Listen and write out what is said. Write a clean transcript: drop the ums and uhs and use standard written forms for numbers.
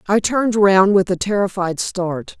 I turned round with a terrified start.